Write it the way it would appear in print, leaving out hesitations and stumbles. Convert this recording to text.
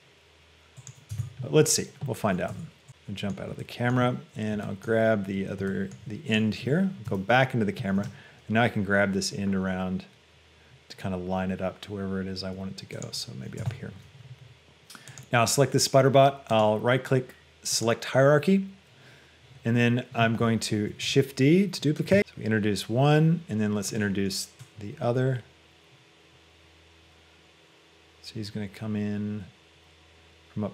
But let's see, we'll find out. I'll jump out of the camera and I'll grab the end here, go back into the camera, and now I can grab this end around to kind of line it up to wherever it is I want it to go. So maybe up here. Now I'll select this spider bot, I'll right click, select hierarchy, and then I'm going to Shift D to duplicate. So we introduce one, and then let's introduce the other. So he's going to come in from up